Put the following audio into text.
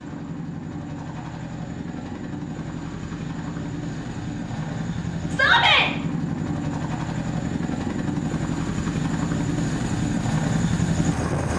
(no speech)